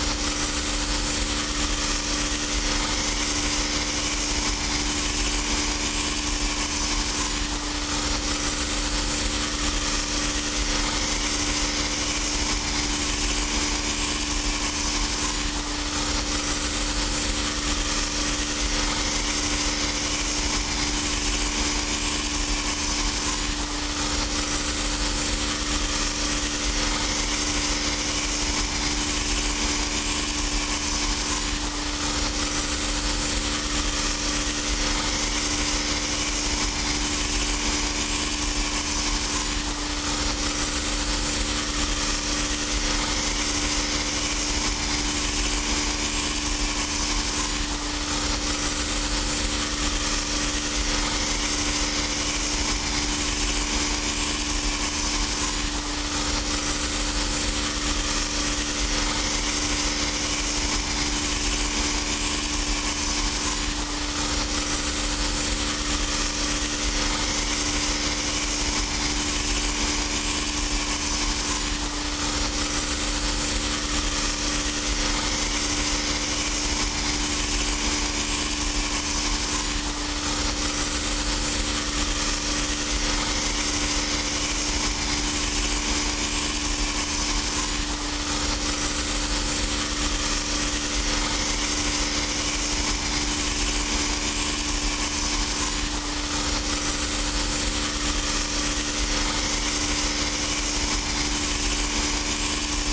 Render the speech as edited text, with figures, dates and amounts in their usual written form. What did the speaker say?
(no speech)